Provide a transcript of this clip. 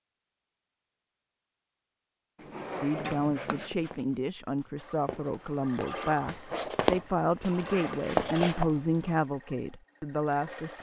Reed balanced the chafing dish on Cristoforo Colombo's back. They filed from the gateway, an imposing cavalcade, the last